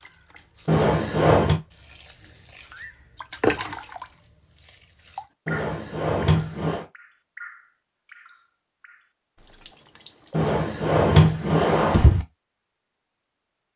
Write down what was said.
(no speech)